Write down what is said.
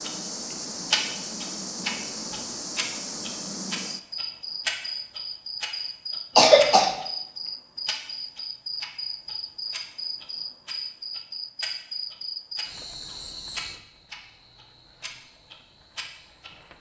(no speech)